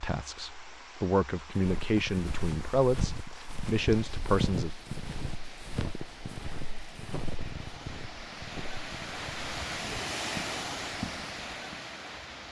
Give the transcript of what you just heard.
tasks. The work of communication between prelates, missions to persons of